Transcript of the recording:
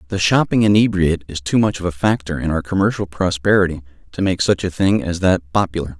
The shopping inebriate is too much of a factor in our commercial prosperity to make such a thing as that popular.